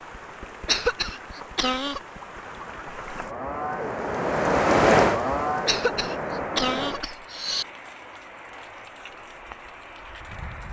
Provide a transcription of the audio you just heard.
(no speech)